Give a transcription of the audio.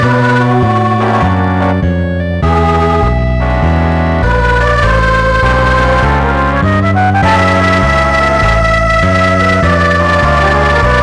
(no speech)